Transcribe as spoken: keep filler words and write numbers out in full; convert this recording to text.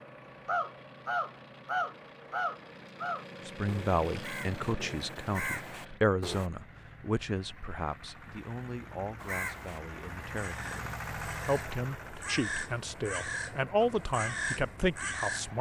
Spring Valley in Cochise County, Arizona, which is perhaps the only all-grass valley in the territory, helped him to cheat and steal, and all the time he kept thinking how smart